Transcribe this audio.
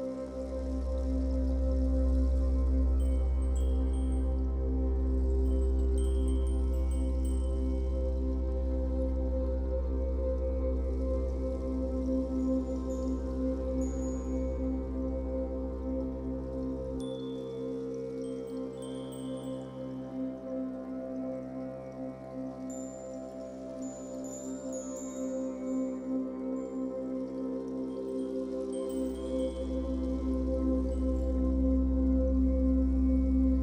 (no speech)